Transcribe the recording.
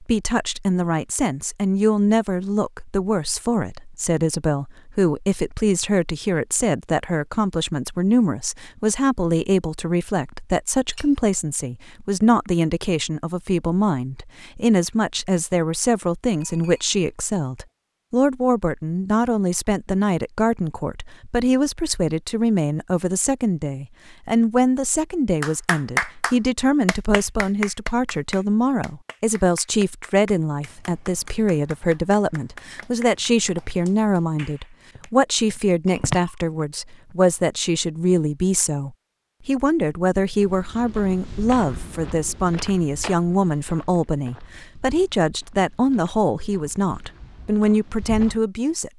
Be touched in the right sense, and you'll never look the worse for it," said Isabel, who, if it pleased her to hear it said that her accomplishments were numerous, was happily able to reflect that such complacency was not the indication of a feeble mind, inasmuch as there were several things in which she excelled. Lord Warburton not only spent the night at Gardencourt, but he was persuaded to remain over the second day, and when the second day was ended, he determined to postpone his departure till the morrow. Isabel's chief dread in life, at this period of her development, was that she should appear narrow-minded. What she feared next afterwards was that she should really be so. He wondered whether he were harboring love for this spontaneous young woman from Albany, but he judged that on the whole he was not. And when you pretend to abuse it,